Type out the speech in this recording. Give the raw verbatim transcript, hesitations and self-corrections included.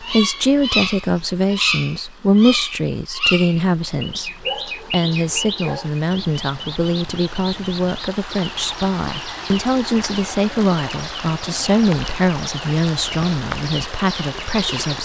His geodetic observations were mysteries to the inhabitants, and his signals on the mountaintop were believed to be part of the work of a French spy. Intelligence of his safe arrival, after so many perils of the young astronomer with his packet of precious observations,